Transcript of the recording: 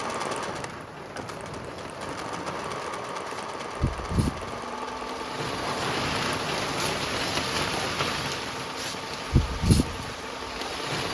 (no speech)